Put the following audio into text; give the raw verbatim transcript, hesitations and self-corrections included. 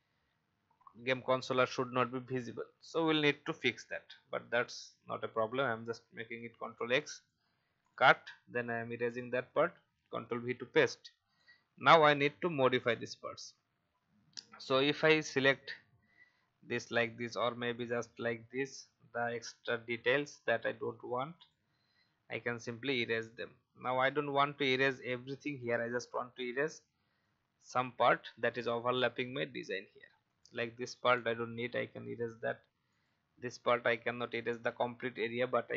game controller should not be visible, so we'll need to fix that, but that's not a problem. I'm just making it control X, cut, then I am erasing that part, control V to paste. Now I need to modify these parts. So if I select this like this, or maybe just like this, the extra details that I don't want, I can simply erase them. Now I don't want to erase everything here, I just want to erase some part that is overlapping my design here. Like this part I don't need, I can erase that. This part I cannot erase the complete area, but I